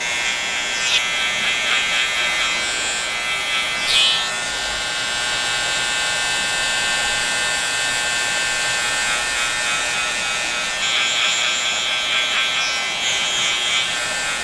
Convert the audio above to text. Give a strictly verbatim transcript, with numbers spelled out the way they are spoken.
(no speech)